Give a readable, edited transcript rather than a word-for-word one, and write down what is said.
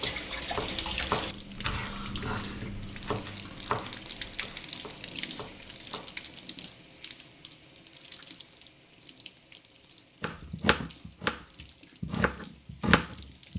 (no speech)